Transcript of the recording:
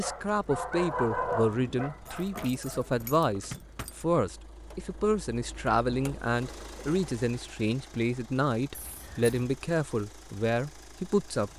a scrap of paper were written 3 pieces of advice. First, if a person is traveling and reaches any strange place at night, let him be careful where he puts up.